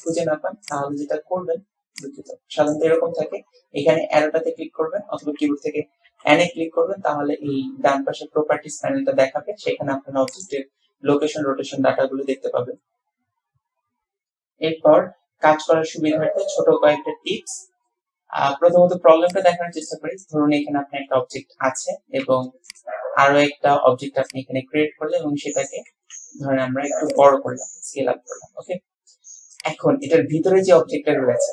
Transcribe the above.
খুঁজে না পান তাহলে যেটা করবেন, সাধারণত এরকম থাকে, এখানে অ্যারোটাতে ক্লিক করবেন অথবা কিবোর্ড থেকে এনে ক্লিক করবেন, তাহলে এই ডান পাশে প্রপার্টিজ প্যানেলটা দেখাবে, সেখানে আপনারা অবজেক্টের লোকেশন রোটেশন ডাটাগুলো দেখতে পাবেন। এরপর কাজ করার সুবিধার্থে ছোট কয়েকটা টিপস। প্রথমত প্রবলেমটা দেখানোর চেষ্টা করি। ধরুন এখানে আপনার একটা অবজেক্ট আছে এবং আরো একটা অবজেক্ট আপনি এখানে ক্রিয়েট করলেন এবং সেটাকে ধরেন আমরা একটু বড় করলাম, স্কেল আপ করলাম। ওকে, এখন এটার ভিতরে যে অবজেক্টটা রয়েছে